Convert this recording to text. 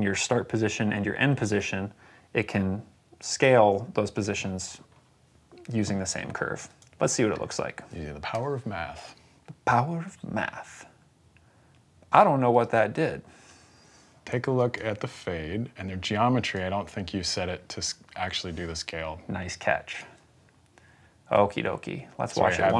your start position and your end position, it can scale those positions using the same curve. Let's see what it looks like. Yeah, the power of math. The power of math. I don't know what that did. Take a look at the fade and their geometry. I don't think you set it to actually do the scale. Nice catch. Okie dokie. Let's watch it